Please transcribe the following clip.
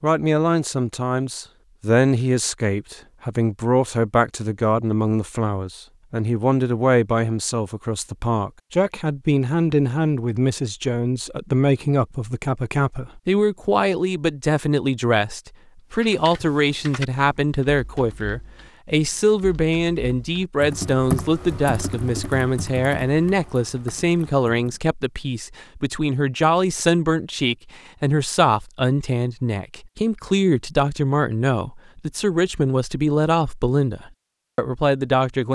Write me a line sometimes." Then he escaped, having brought her back to the garden among the flowers. Then he wandered away by himself across the park. Jack had been hand in hand with Mrs. Jones at the making up of the Kappa Kappa. They were quietly but definitely dressed. Pretty alterations had happened to their coiffure. A silver band and deep red stones lit the dusk of Miss Grammond's hair, and a necklace of the same colorings kept the peace between her jolly sunburnt cheek and her soft, untanned neck. It came clear to Dr. Martineau that Sir Richmond was to be let off Belinda, replied the doctor,